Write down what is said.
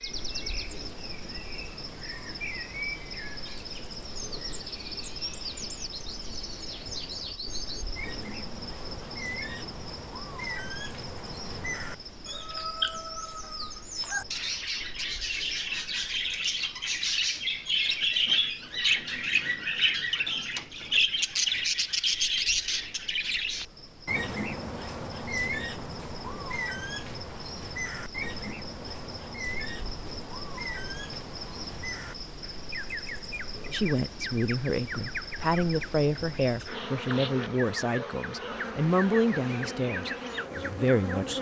She went smoothing her apron, patting the fray of her hair where she never wore side combs, and mumbling down the stairs, very much